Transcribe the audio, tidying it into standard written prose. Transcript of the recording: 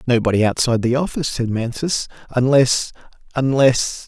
Nobody outside the office, said Mansus, unless